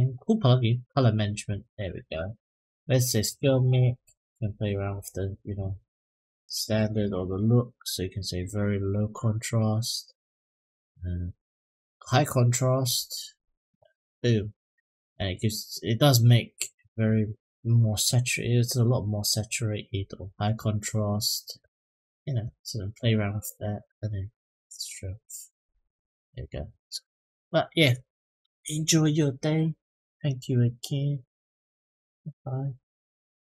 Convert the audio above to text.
Cool plugin, color management. There we go. Let's say skill mix. You can play around with the, you know, standard or the look. So you can say very low contrast, high contrast. Boom, and it does make very more saturated. It's a lot more saturated or high contrast. You know, so then play around with that, and then strength. There we go. But yeah, enjoy your day. Thank you again. Bye.